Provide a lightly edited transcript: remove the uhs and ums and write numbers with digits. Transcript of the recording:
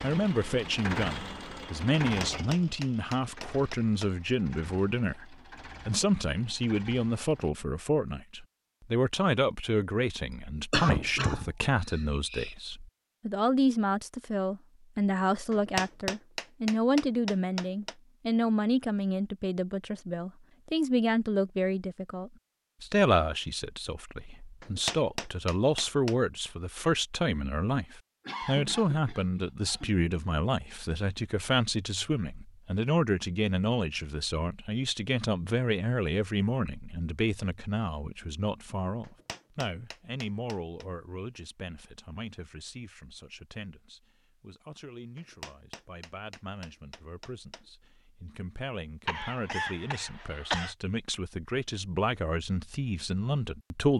I remember fetching Gun as many as 19 half-quarterns of gin before dinner, and sometimes he would be on the fuddle for a fortnight. They were tied up to a grating and punished with the cat in those days. With all these mouths to fill, and the house to look after, and no one to do the mending, and no money coming in to pay the butcher's bill, things began to look very difficult. "Stella," she said softly, and stopped at a loss for words for the first time in her life. Now it so happened at this period of my life that I took a fancy to swimming, and in order to gain a knowledge of this art, I used to get up very early every morning and bathe in a canal which was not far off. Now, any moral or religious benefit I might have received from such attendance was utterly neutralized by bad management of our prisons, in compelling comparatively innocent persons to mix with the greatest blackguards and thieves in London, told